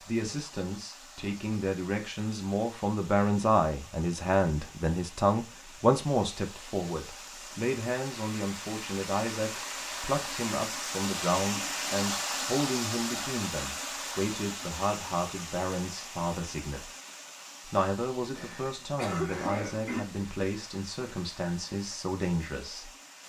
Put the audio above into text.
the assistants, taking their directions more from the Baron's eye and his hand than his tongue, once more stepped forward, laid hands on the unfortunate Isaac, plucked him up from the ground, and, holding him between them, waited the hard-hearted Baron's farther signal. Neither was it the first time that Isaac had been placed in circumstances so dangerous.